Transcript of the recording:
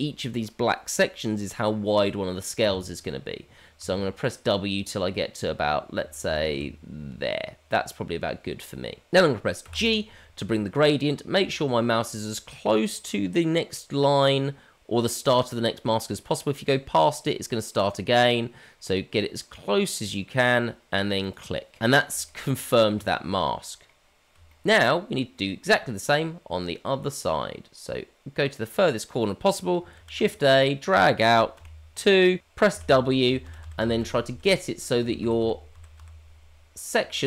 each of these black sections is how wide one of the scales is going to be. So I'm going to press W till I get to about, let's say, there. That's probably about good for me. Then I'm going to press G to bring the gradient. Make sure my mouse is as close to the next line or the start of the next mask as possible. If you go past it, it's going to start again. So get it as close as you can and then click. And that's confirmed that mask. Now, we need to do exactly the same on the other side. So go to the furthest corner possible, Shift A, drag out, 2, press W, and then try to get it so that your section